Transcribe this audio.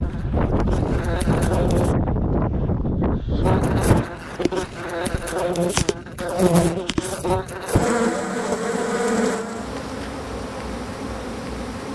(no speech)